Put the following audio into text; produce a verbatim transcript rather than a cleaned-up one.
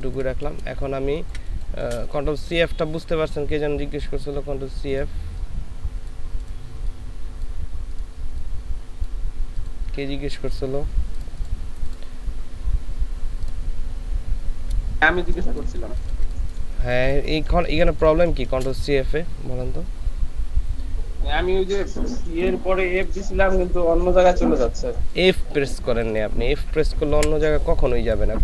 টুকু রাখলাম। এখন আমি কন্ট্রোল সি এফ টা বুঝতে পারছেন, কে যেন জিজ্ঞেস করছিল, কন্ট্রোল সি এফ, কে জিজ্ঞেস করছিল? আমি জিজ্ঞেস করছিলাম। হ্যাঁ, এইখানে এখানে প্রবলেম কি কন্ট্রোল সি এফ এ বলেন তো? আমি ওই যে সি এর পরে এফ দিছিলাম কিন্তু অন্য জায়গায় চলে যাচ্ছে। এফ প্রেস করেন না আপনি, এফ প্রেস করলে অন্য জায়গায় কখনোই যাবে না।